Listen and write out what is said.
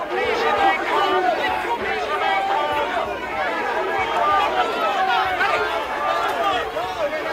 (no speech)